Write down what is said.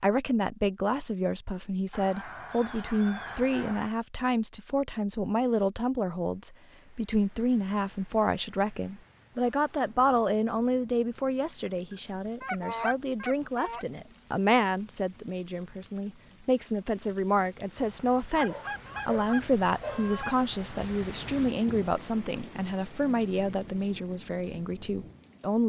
"I reckon that big glass of yours, Puffin," he said, "holds between 3½ times to 4 times what my little tumbler holds. Between 3½ and 4, I should reckon." "But I got that bottle in only the day before yesterday," he shouted, "and there's hardly a drink left in it." "A man," said the Major impersonally, "makes an offensive remark, and says no offence." Allowing for that, he was conscious that he was extremely angry about something, and had a firm idea that the Major was very angry too.